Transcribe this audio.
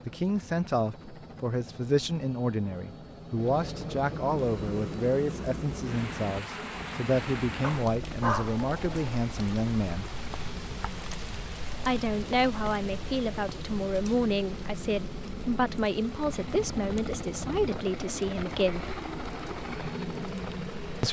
The king sent off for his physician in ordinary, who washed Jack all over with various essences and salves, so that he became white, and was a remarkably handsome young man. "I don't know how I may feel about it tomorrow morning," I said, "but my impulse at this moment is decidedly to see him again."